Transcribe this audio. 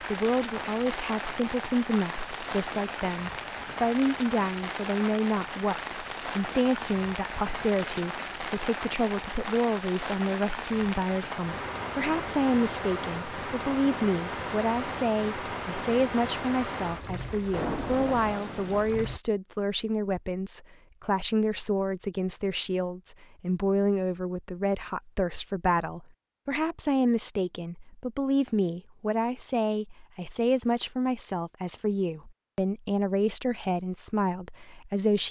The world will always have simpletons enough, just like them, fighting and dying for they know not what, and fancying that posterity will take the trouble to put laurel wreaths on their rusty and battered helmets. Perhaps I am mistaken, but believe me, what I say as much for myself as for you." For a while the warriors stood flourishing their weapons, clashing their swords against their shields, and boiling over with the red-hot thirst for battle. "Perhaps I am mistaken, but believe me, what I say as much for myself as for you." Then Anna raised her head and smiled as though she